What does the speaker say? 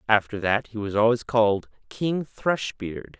After that, he was always called King Thrushbeard.